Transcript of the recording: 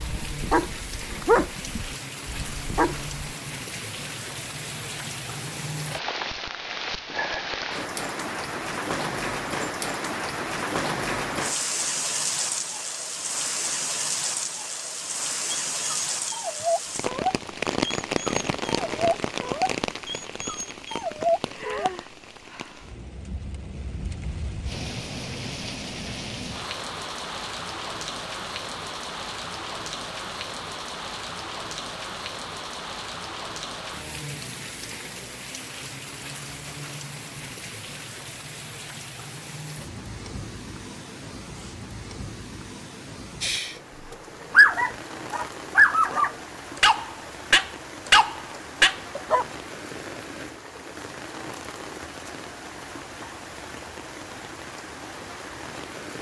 (no speech)